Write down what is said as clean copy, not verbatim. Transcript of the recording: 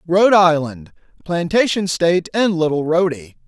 Rhode Island, Plantation State and Little Rhodey.